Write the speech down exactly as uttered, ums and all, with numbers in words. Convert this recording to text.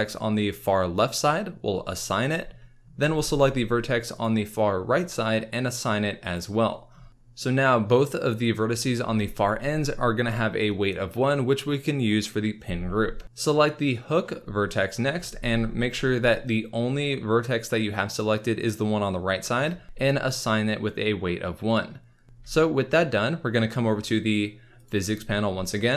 on the far left side, we'll assign it. Then we'll select the vertex on the far right side and assign it as well. So now both of the vertices on the far ends are going to have a weight of one, which we can use for the pin group. Select the hook vertex next and make sure that the only vertex that you have selected is the one on the right side and assign it with a weight of one. So with that done, we're going to come over to the physics panel once again.